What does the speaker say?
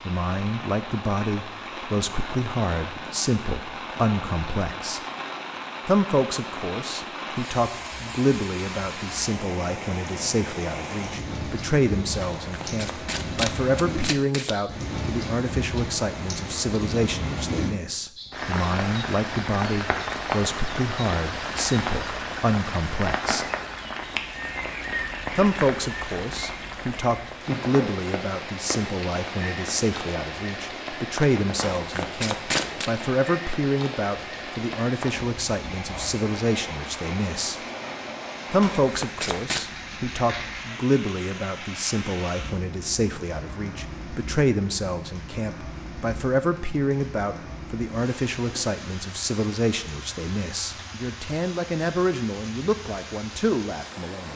The mind, like the body, grows quickly hard, simple, uncomplex. Some folks, of course, who talk glibly about the simple life when it is safely out of reach, betray themselves in camp by forever peering about for the artificial excitements of civilization which they miss. The mind, like the body, grows quickly hard, simple, uncomplex. Some folks, of course, who talk glibly about the simple life when it is safely out of reach, betray themselves in camp by forever peering about for the artificial excitements of civilization which they miss. Some folks, of course, who talk glibly about the simple life when it is safely out of reach, betray themselves in camp by forever peering about for the artificial excitements of civilization which they miss. You're tanned like an aboriginal and you look like one too, laughed Maloney.